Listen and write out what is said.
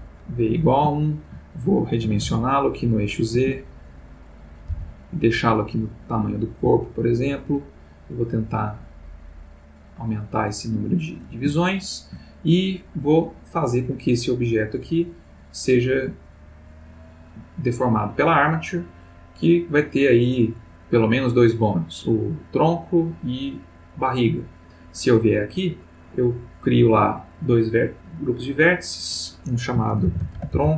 V igual a 1, vou redimensioná-lo aqui no eixo Z, deixá-lo aqui no tamanho do corpo, por exemplo. Eu vou tentar aumentar esse número de divisões e vou fazer com que esse objeto aqui seja deformado pela Armature, que vai ter aí pelo menos 2 bones, o tronco e barriga. Se eu vier aqui, eu crio lá 2 grupos de vértices, um chamado tronco